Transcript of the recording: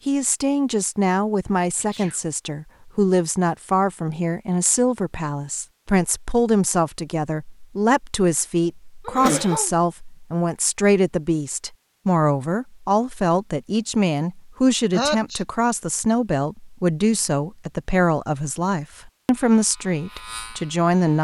He is staying just now with my second sister, who lives not far from here in a silver palace." Prince pulled himself together, leapt to his feet, crossed himself, and went straight at the beast. Moreover, all felt that each man who should attempt to cross the snow belt would do so at the peril of his life. From the street to join the